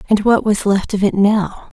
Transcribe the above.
And what was left of it now?